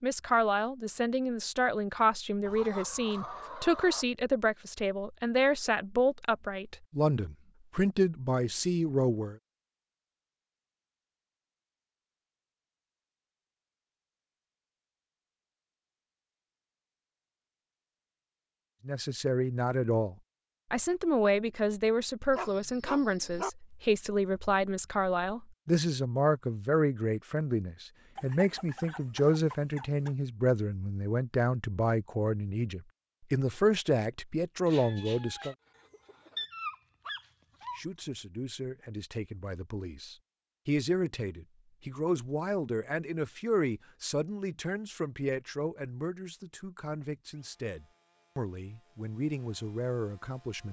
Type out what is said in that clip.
Miss Carlyle, descending in the startling costume the reader has seen, took her seat at the breakfast table, and there sat bolt upright. London. Printed by C. Roworth. Necessary not at all. I sent them away because they were superfluous encumbrances, hastily replied Miss Carlyle. This is a mark of very great friendliness. It makes me think of Joseph entertaining his brethren when they went down to buy corn in Egypt. In the first act, Pietro Longo shoots a seducer and is taken by the police. He is irritated. He grows wilder and, in a fury, suddenly turns from Pietro and murders the two convicts instead. Formerly, when reading was a rarer accomplishment,